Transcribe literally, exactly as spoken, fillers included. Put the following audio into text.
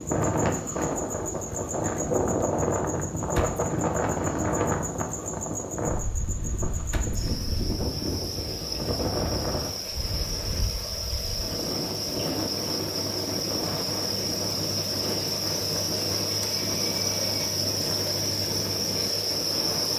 (no speech)